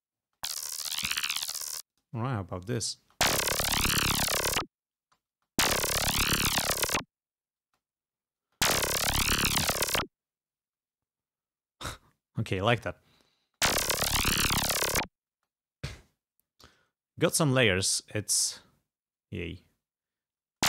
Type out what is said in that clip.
All right, how about this? Okay, I like that. Got some layers. It's... Yay.